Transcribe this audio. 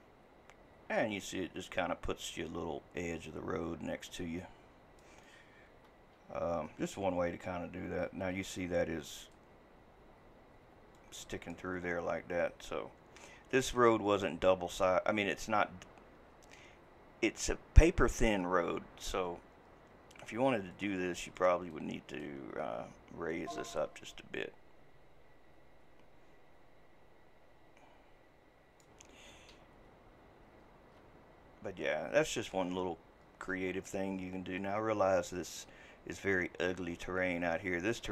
And you see it just kind of puts you a little edge of the road next to you. Just one way to kind of do that. Now you see that is sticking through there like that. So this road wasn't double sided. I mean, it's not. It's a paper thin road. So if you wanted to do this, you probably would need to raise this up just a bit. But yeah, that's just one little creative thing you can do. Now I realize this is very ugly terrain out here. This